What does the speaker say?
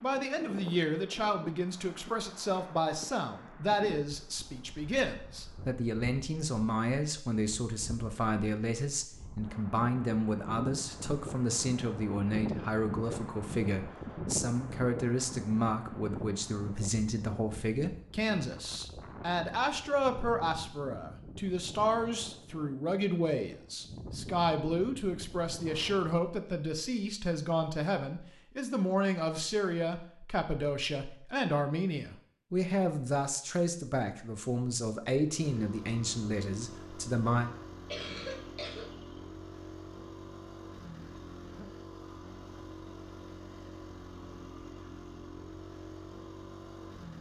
By the end of the year, the child begins to express itself by sound. That is, speech begins. That the Elentines or Mayas, when they sought to simplify their letters and combine them with others, took from the center of the ornate hieroglyphical figure some characteristic mark with which they represented the whole figure. Kansas. Ad astra per aspera, to the stars through rugged ways. Sky blue, to express the assured hope that the deceased has gone to heaven, is the mourning of Syria, Cappadocia, and Armenia. We have thus traced back the forms of 18 of the ancient letters to the Maya.